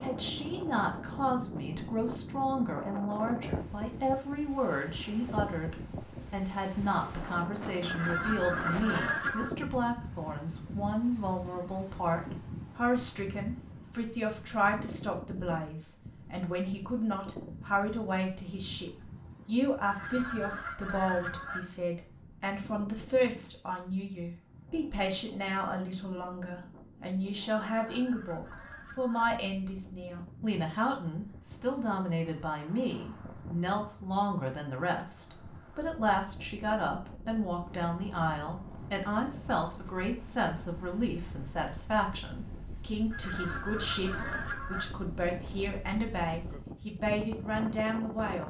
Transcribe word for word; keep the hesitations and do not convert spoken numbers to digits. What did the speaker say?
Had she not caused me to grow stronger and larger by every word she uttered? And had not the conversation revealed to me Mister Blackthorn's one vulnerable part? Horror-stricken, Frithiof tried to stop the blaze, and when he could not, hurried away to his ship. "You are Frithiof the Bold," he said, "and from the first I knew you. Be patient now a little longer, and you shall have Ingeborg, for my end is near." Lena Houghton, still dominated by me, knelt longer than the rest, but at last she got up and walked down the aisle, and I felt a great sense of relief and satisfaction. King to his good ship, which could both hear and obey, he bade it run down the whale,